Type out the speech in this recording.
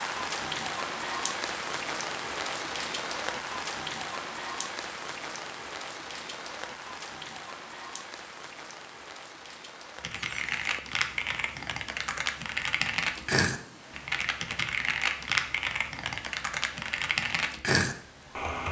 (no speech)